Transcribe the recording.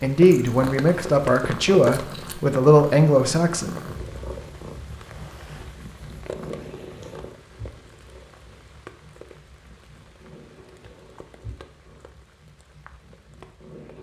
Indeed, when we mixed up our Quechua with a little Anglo-Saxon.